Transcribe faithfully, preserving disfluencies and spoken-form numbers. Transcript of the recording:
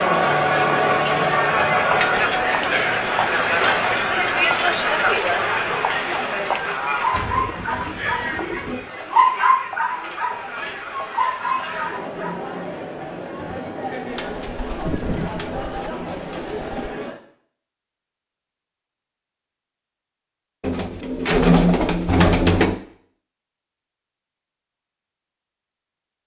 (no speech)